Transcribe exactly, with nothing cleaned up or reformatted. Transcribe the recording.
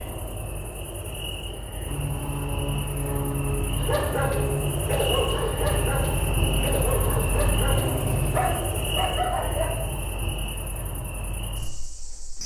(no speech)